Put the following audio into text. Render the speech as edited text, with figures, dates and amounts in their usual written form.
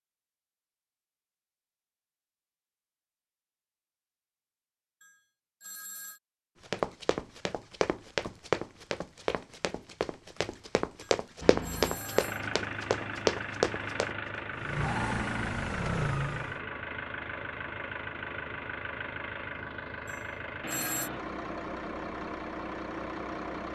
(no speech)